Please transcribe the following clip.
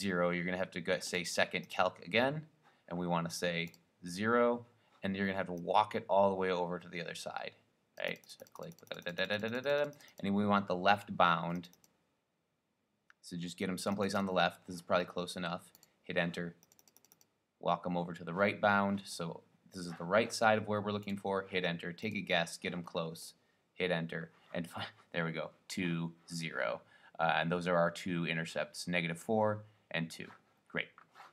0, you're going to have to say second calc again, and we want to say 0, and you're going to have to walk it all the way over to the other side. Right? So click, and then we want the left bound. So just get them someplace on the left. This is probably close enough. Hit enter. Walk them over to the right bound. So this is the right side of where we're looking for. Hit enter. Take a guess. Get them close. Hit enter. And there we go. 2, 0. And those are our two intercepts, -4 and 2.